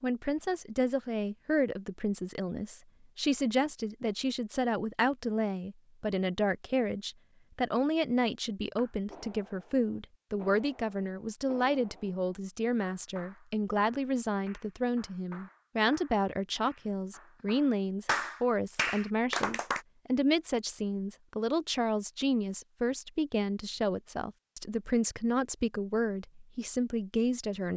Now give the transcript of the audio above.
When Princess Desirée heard of the prince's illness, she suggested that she should set out without delay, but in a dark carriage, that only at night should be opened to give her food. The worthy governor was delighted to behold his dear master, and gladly resigned the throne to him. Round about are chalk hills, green lanes, forests, and marshes, and amid such scenes the little Charles' genius first began to show itself. The prince could not speak a word, he simply gazed at her